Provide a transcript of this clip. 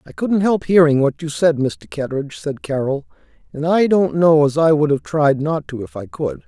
"I couldn't help hearing what you said, Mr. Kettridge," said Carol, "and I don't know as I would have tried not to if I could."